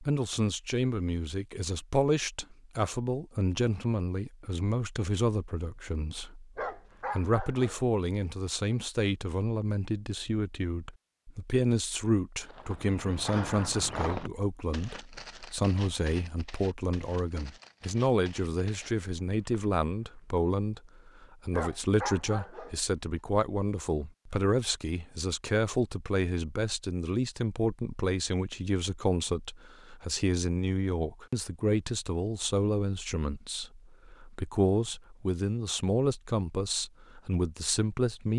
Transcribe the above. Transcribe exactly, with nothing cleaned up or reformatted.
Mendelssohn's chamber music is as polished, affable and gentlemanly as most of his other productions, and rapidly falling into the same state of unlamented desuetude. The pianist's route took him from San Francisco to Oakland, San Jose and Portland, Oregon. His knowledge of the history of his native land, Poland, and of its literature is said to be quite wonderful. Paderewski is as careful to play his best in the least important place in which he gives a concert as he is in New York. It is the greatest of all solo instruments, because within the smallest compass and with the simplest means